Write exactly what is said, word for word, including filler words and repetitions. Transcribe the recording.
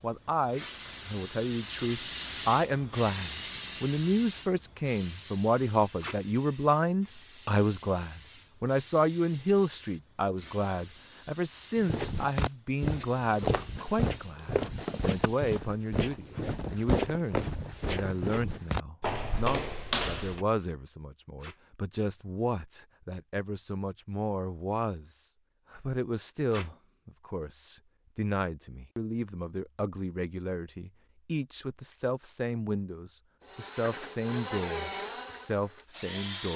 What I, I will tell you the truth, I am glad. When the news first came from Marty Hoffert that you were blind, I was glad. When I saw you in Hill Street, I was glad. Ever since I have been glad, quite glad. You went away upon your duty, and you returned, and I learnt now, not that there was ever so much more, but just what that ever so much more was. But it was still, of course, denied to me. Relieve them of their ugly regularity, each with the self-same windows, the self-same door, the self-same door.